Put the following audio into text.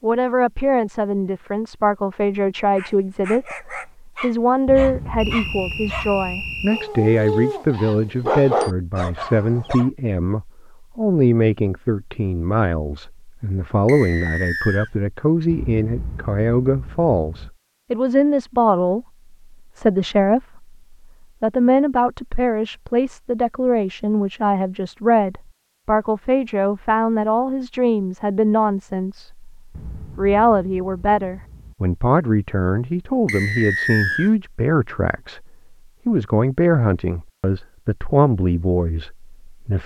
Whatever appearance of indifference Barkilphedro tried to exhibit, his wonder had equaled his joy. Next day I reached the village of Bedford by 7 p.m., only making 13 miles, and the following night I put up at a cozy inn at Cuyahoga Falls. "It was in this bottle," said the sheriff, "that the men about to perish placed the declaration which I have just read." Barkilphedro found that all his dreams had been nonsense. Reality were better. When Pod returned, he told him he had seen huge bear tracks. He was going bear hunting. It was the Twombly boys.